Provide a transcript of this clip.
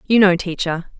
You know, teacher.